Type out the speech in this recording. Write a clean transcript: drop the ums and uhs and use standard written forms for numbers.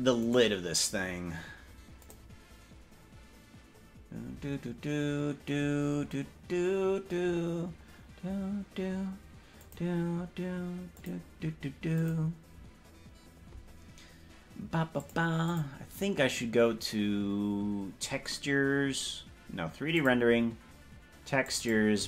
the lid of this thing. I think I should go to textures. No, 3D rendering, textures,